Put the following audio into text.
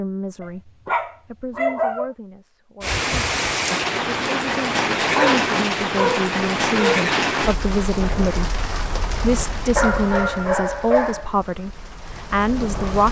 misery. It presumes a worthiness or punishment which represents the requirement for me to go through the intrusion of the visiting committee. This disinclination is as old as poverty, and is the rock